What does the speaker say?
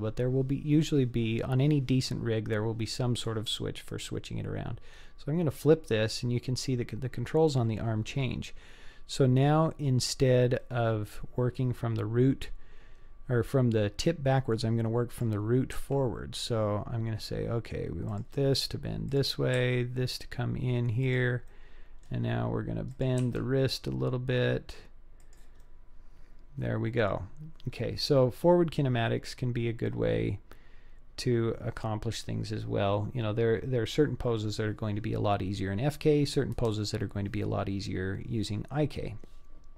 But there will usually be, on any decent rig, there will be some sort of switch for switching it around. So I'm going to flip this, and you can see that the controls on the arm change. So now, instead of working from the root, or from the tip backwards, I'm going to work from the root forward. So I'm going to say, okay, we want this to bend this way, this to come in here, and now we're going to bend the wrist a little bit. There we go. Okay, so forward kinematics can be a good way to accomplish things as well. You know, there are certain poses that are going to be a lot easier in FK, certain poses that are going to be a lot easier using IK.